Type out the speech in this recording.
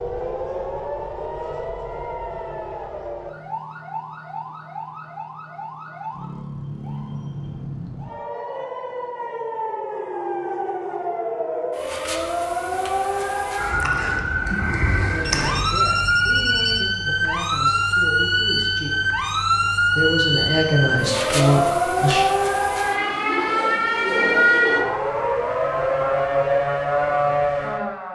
There was an agonized flash.